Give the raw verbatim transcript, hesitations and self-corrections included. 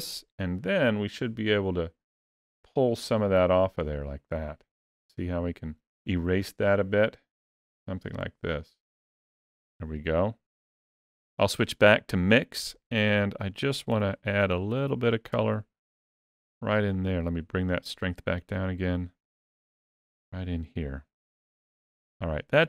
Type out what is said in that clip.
and then we should be able to pull some of that off of there like that. See how we can erase that a bit? Something like this. There we go. I'll switch back to mix, and I just want to add a little bit of color right in there. Let me bring that strength back down again. Right in here. All right, that